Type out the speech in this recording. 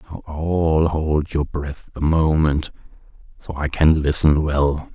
All hold your breath a moment, so I can listen well.